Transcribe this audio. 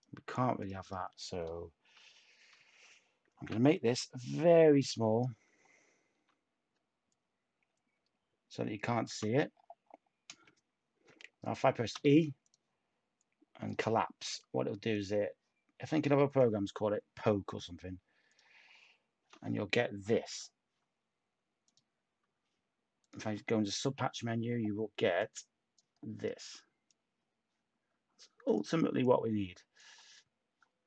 We can't really have that, so I'm going to make this very small so that you can't see it. Now if I press E and collapse, what it'll do is I think in other programs call it poke or something, and you'll get this. If I go into subpatch menu, you will get this. That's ultimately what we need.